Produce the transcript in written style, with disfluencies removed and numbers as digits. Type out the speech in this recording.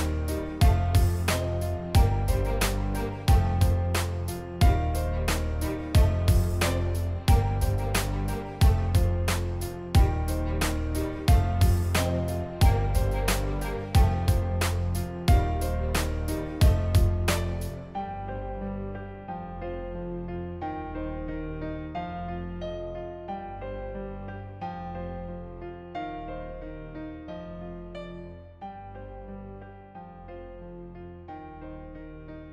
(no speech)